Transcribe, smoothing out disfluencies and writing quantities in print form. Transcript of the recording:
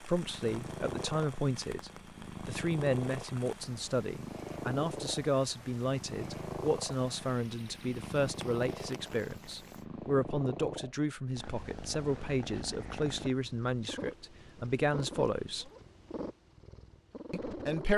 Promptly, at the time appointed, the three men met in Watson's study, and after cigars had been lighted, Watson asked Farrington to be the first to relate his experience, whereupon the doctor drew from his pocket several pages of closely written manuscript and began as follows. And